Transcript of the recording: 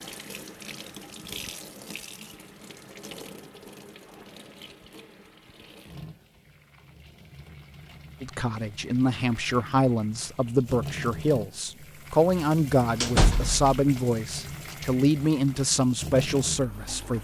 Cottage in the Hampshire Highlands of the Berkshire Hills, calling on God with a sobbing voice to lead me into some special service for